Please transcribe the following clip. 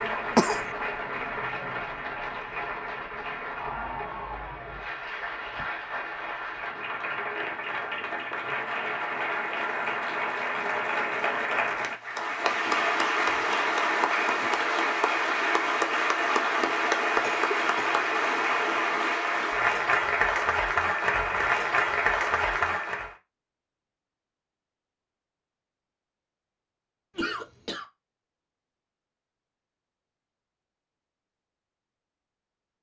(no speech)